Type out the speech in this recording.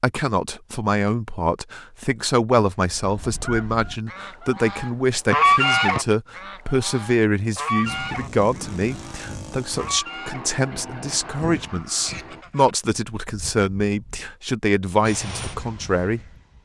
I cannot, for my own part, think so well of myself as to imagine that they can wish their kinsman to persevere in his views with regard to me, though such contempts and discouragements. Not that it would concern me, should they advise him to the contrary.